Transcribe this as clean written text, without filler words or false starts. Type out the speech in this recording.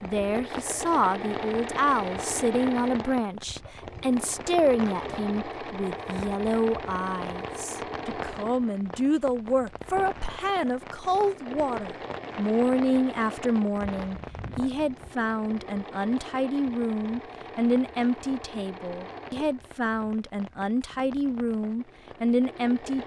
There he saw the old owl sitting on a branch and staring at him with yellow eyes. To come and do the work for a pan of cold water. Morning after morning, he had found an untidy room and an empty table. He had found an untidy room and an empty